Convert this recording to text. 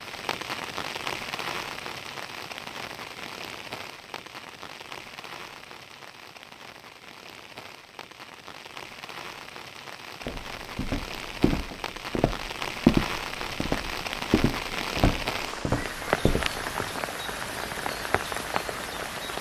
(no speech)